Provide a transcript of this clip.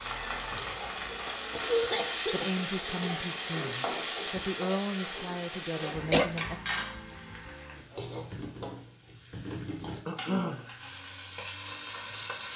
But Ames's coming too soon, that the Earl and the Squire together were making an effort.